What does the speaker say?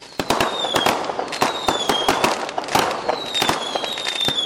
(no speech)